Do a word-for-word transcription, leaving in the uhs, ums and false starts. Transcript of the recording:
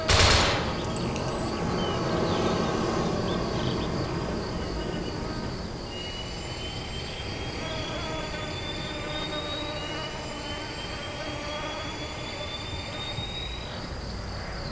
(no speech)